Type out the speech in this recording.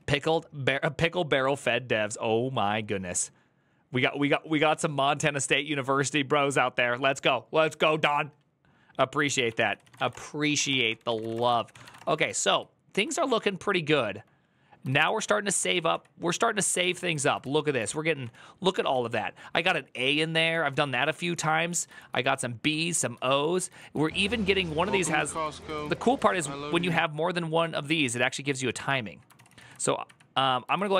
Pickle barrel fed devs. Oh my goodness. We got some Montana State University bros out there. Let's go. Let's go, Don. Appreciate that. Appreciate the love. Okay, so things are looking pretty good. Now we're starting to save up. We're starting to save things up. Look at this. Look at all of that. I got an A in there. I've done that a few times. I got some B's, some O's. We're even getting one of these has, the cool part is when you have more than one of these, it actually gives you a timing. So I'm going to go ahead